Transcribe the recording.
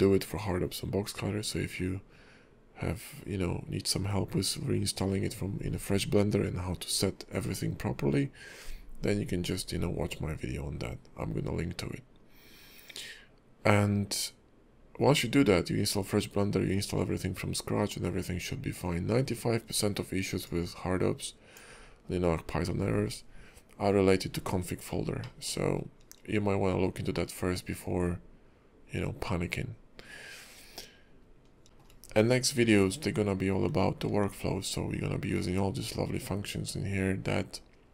do it for Hardups on Boxcutter. So if you have, you know, need some help with reinstalling it from in a fresh Blender and how to set everything properly, then you can just, you know, watch my video on that. I'm gonna link to it. And once you do that, you install Fresh Blender, you install everything from scratch, and everything should be fine. 95% of issues with Hardups, you know, like Python errors, are related to config folder. So you might want to look into that first before, you know, panicking. And next videos, they're gonna be all about the workflow. So we're gonna be using all these lovely functions in here that